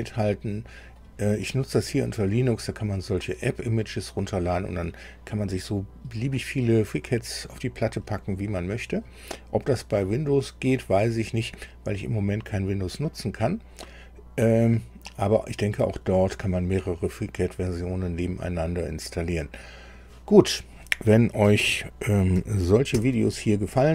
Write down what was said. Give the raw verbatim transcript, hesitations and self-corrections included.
mithalten. Ich nutze das hier unter Linux, da kann man solche App-Images runterladen und dann kann man sich so beliebig viele FreeCADs auf die Platte packen, wie man möchte. Ob das bei Windows geht, weiß ich nicht, weil ich im Moment kein Windows nutzen kann. Ähm, aber ich denke, auch dort kann man mehrere FreeCAD-Versionen nebeneinander installieren. Gut, wenn euch ähm, solche Videos hier gefallen,